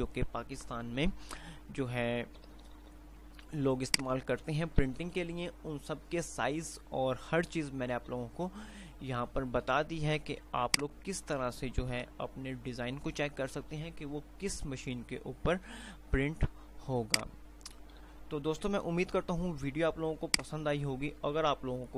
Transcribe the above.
जो कि पाकिस्तान में जो है लोग इस्तेमाल करते हैं प्रिंटिंग के लिए, उन सब के साइज़ और हर चीज़ मैंने आप लोगों को यहाँ पर बता दी है कि आप लोग किस तरह से जो है अपने डिज़ाइन को चेक कर सकते हैं कि वो किस मशीन के ऊपर प्रिंट होगा। तो दोस्तों मैं उम्मीद करता हूँ वीडियो आप लोगों को पसंद आई होगी। अगर आप लोगों को